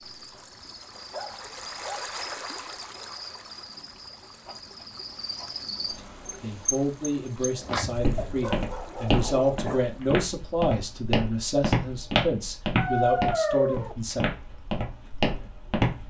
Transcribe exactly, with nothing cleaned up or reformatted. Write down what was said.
They boldly embraced the side of freedom, and resolved to grant no supplies to their necessitous prince without extorting consent.